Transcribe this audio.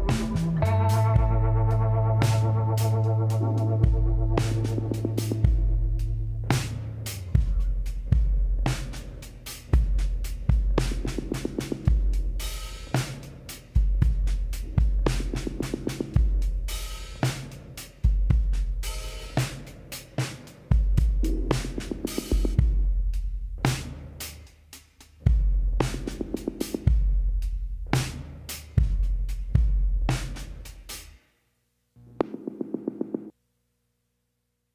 (no speech)